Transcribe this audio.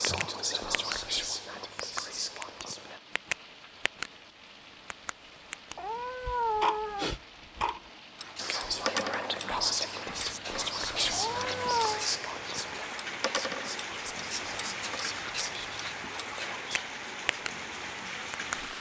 (no speech)